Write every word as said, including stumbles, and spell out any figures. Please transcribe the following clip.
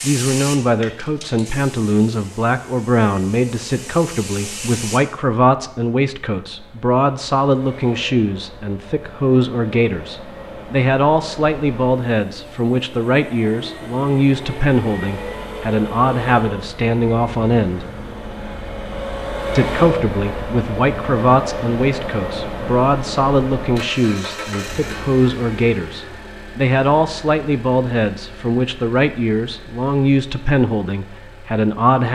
These were known by their coats and pantaloons of black or brown, made to sit comfortably, with white cravats and waistcoats, broad, solid-looking shoes, and thick hose or gaiters. They had all slightly bald heads, from which the right ears, long used to pen-holding, had an odd habit of standing off on end. Sit comfortably, with white cravats and waistcoats, broad, solid-looking shoes, and thick hose or gaiters. They had all slightly bald heads, from which the right ears, long used to pen-holding, had an odd habit